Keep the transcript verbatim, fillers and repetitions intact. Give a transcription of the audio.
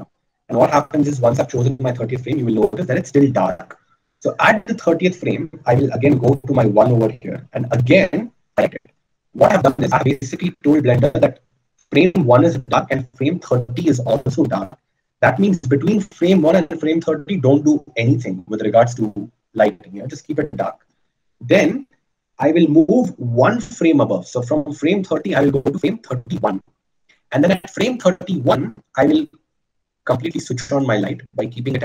And what happens is once I've chosen my thirtieth frame, you will notice that it's still dark. So at the thirtieth frame, I will again go to my one over here and again select it. What I've done is I basically told Blender that frame one is dark and frame thirty is also dark. That means between frame one and frame thirty, don't do anything with regards to lighting. You know, just keep it dark. Then I will move one frame above. So from frame thirty, I will go to frame thirty-one. And then at frame thirty-one, I will completely switch on my light by keeping it